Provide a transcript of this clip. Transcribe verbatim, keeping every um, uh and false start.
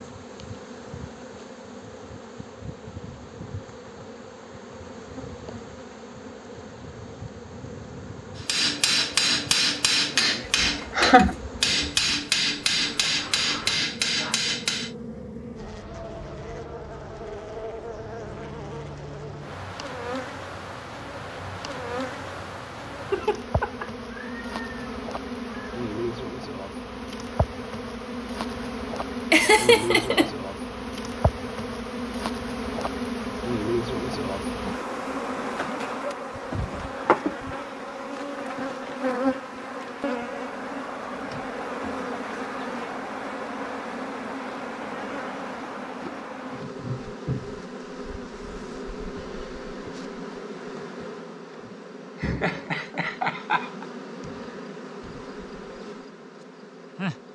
(no speech)